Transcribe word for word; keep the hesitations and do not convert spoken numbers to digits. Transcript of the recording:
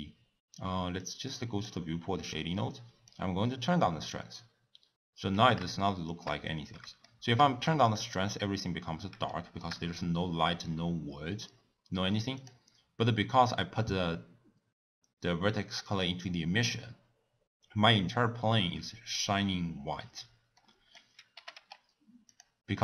Uh, let's just go to the viewport shading node. I'm going to turn down the strength. So now it does not look like anything. So if I'm turning down the strength, everything becomes dark because there's no light, no words, no anything. But because I put the, the vertex color into the emission, my entire plane is shining white.